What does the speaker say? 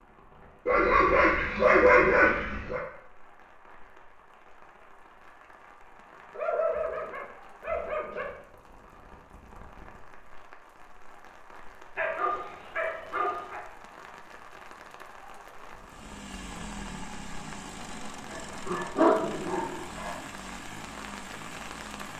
(no speech)